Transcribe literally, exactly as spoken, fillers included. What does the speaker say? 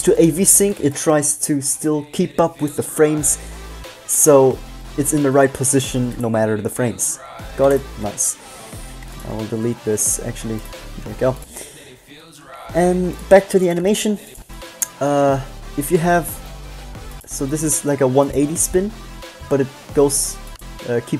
To A V sync, it tries to still keep up with the frames, so it's in the right position no matter the frames. Got it? Nice. I will delete this, actually. There we go. And back to the animation. Uh, if you have... So this is like a one eighty spin, but it goes... Uh, keep